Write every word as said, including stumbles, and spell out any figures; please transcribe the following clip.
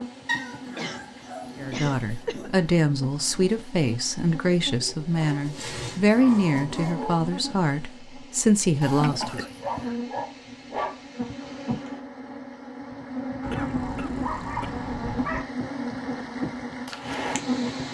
Fair daughter, a damsel sweet of face and gracious of manner, very near to her father's heart, since he had lost her.